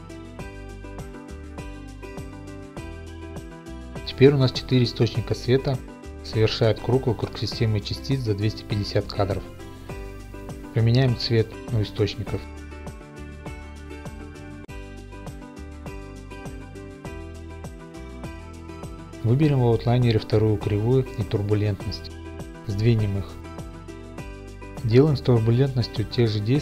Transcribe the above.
Теперь у нас 4 источника света совершают круг вокруг системы частиц за 250 кадров. Поменяем цвет у источников. Выберем в аутлайнере вторую кривую и турбулентность. Сдвинем их. Делаем с турбулентностью те же действия,